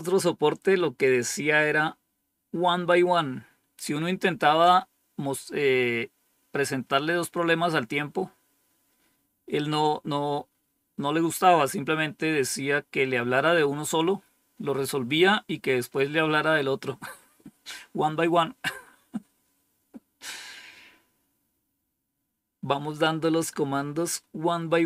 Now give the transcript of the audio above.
Otro soporte lo que decía era one by one. Si uno intentaba presentarle dos problemas al tiempo, él no le gustaba, simplemente decía que le hablara de uno solo, lo resolvía y que después le hablara del otro. One by one. Vamos dando los comandos one by one.